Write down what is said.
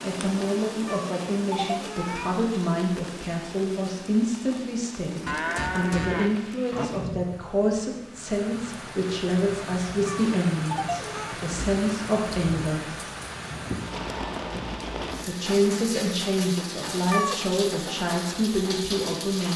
At the moment of recognition, the troubled mind of Catherine was instantly steady under the influence of that caustic sense which levels us with the elements, the sense of anger. The chances and changes of life show the child's mobility of a man.